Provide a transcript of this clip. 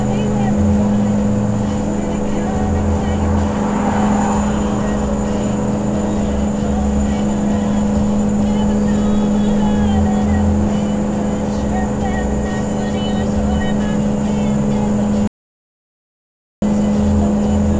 (no speech)